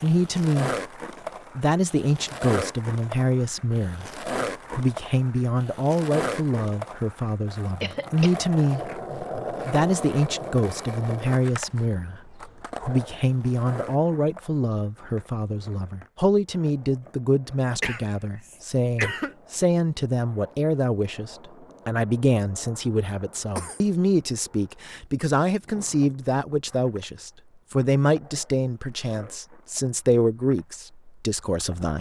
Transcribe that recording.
He to me, that is the ancient ghost of the Nefarious Mira, who became beyond all rightful love her father's lover. He to me, that is the ancient ghost of the Nefarious Mira, who became beyond all rightful love her father's lover. Holy to me did the good master gather, saying, say unto them whate'er thou wishest. And I began, since he would have it so. Leave me to speak, because I have conceived that which thou wishest. For they might disdain, perchance, since they were Greeks, discourse of thine.